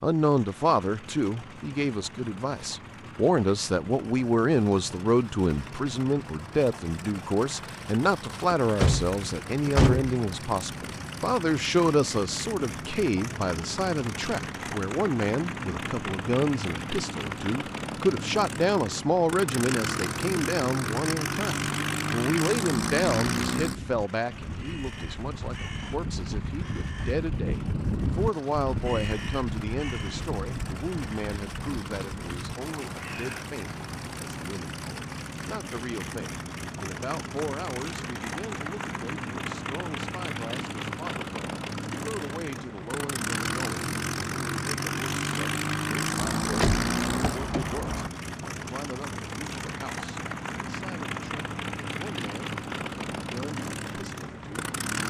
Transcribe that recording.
Unknown to Father, too, he gave us good advice. Warned us that what we were in was the road to imprisonment or death in due course, and not to flatter ourselves that any other ending was possible. Father showed us a sort of cave by the side of the track, where one man, with a couple of guns and a pistol or two, could have shot down a small regiment as they came down one at a time. When we laid him down, his head fell back, and he looked as much like a corpse as if he'd been dead a day. Before the wild boy had come to the end of his story, the wounded man had proved that it was only a dead faint, as the women call it, not the real thing. In about 4 hours, we began to look at them through a strong spyglass with a Father phone. We rode away to the lower end of the gully. Climbing up the roof of the house, inside of the truck, one man, gun, pistol,